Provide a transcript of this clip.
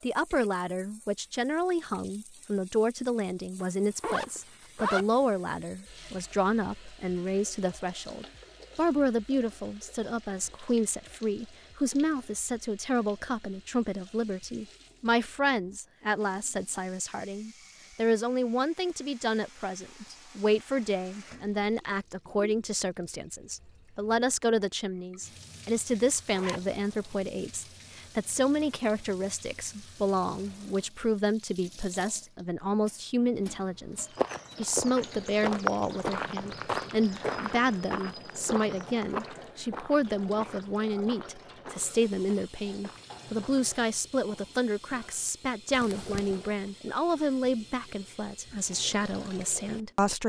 The upper ladder, which generally hung from the door to the landing, was in its place, but the lower ladder was drawn up and raised to the threshold. Barbara the Beautiful stood up as Queen Set Free, whose mouth is set to a terrible cup and a trumpet of liberty. "My friends," at last said Cyrus Harding, "there is only one thing to be done at present. Wait for day, and then act according to circumstances. But let us go to the Chimneys. It is to this family of the anthropoid apes that so many characteristics belong which prove them to be possessed of an almost human intelligence." He smote the barren wall with her hand, and bade them smite again. She poured them wealth of wine and meat, to stay them in their pain. But the blue sky split with a thunder crack, spat down a blinding brand, and all of him lay back and flat as his shadow on the sand.